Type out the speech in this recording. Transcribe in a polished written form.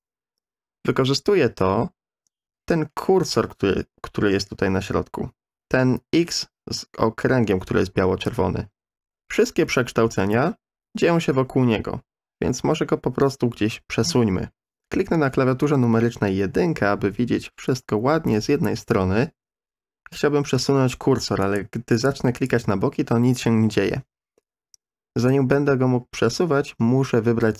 wykorzystuję ten kursor, który jest tutaj na środku. Ten X z okręgiem, który jest biało-czerwony. Wszystkie przekształcenia dzieją się wokół niego, więc może go po prostu gdzieś przesuńmy. Kliknę na klawiaturze numerycznej 1, aby widzieć wszystko ładnie z jednej strony. Chciałbym przesunąć kursor, ale gdy zacznę klikać na boki, to nic się nie dzieje. Zanim będę go mógł przesuwać, muszę wybrać